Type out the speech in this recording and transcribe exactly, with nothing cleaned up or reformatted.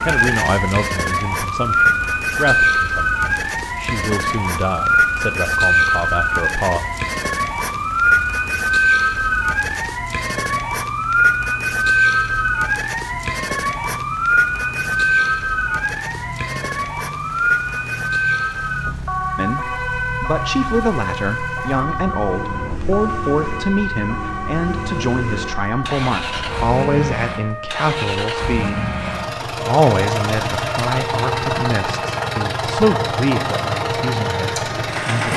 Katerina Ivanovna is in consumption, rapid consumption. She will soon die, said Raskolnikov after a pause. But chiefly the latter, young and old, poured forth to meet him and to join his triumphal march. Always at incalculable speed, always amid the high Arctic mists, who so grieved at my refusing her, and the